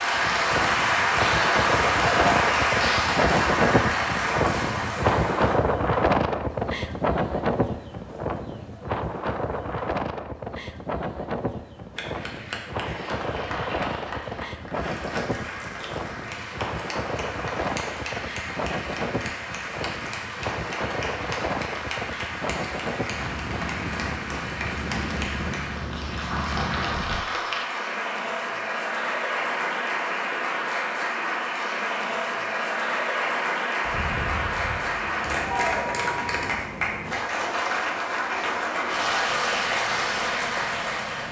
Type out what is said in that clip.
(no speech)